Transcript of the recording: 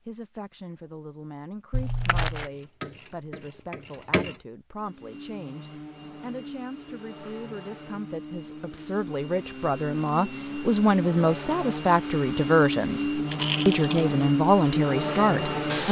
His affection for the little man increased mightily, but his respectful attitude promptly changed, and a chance to reprove or discomfit his absurdly rich brother-in-law was one of his most satisfactory diversions. Major gave an involuntary start,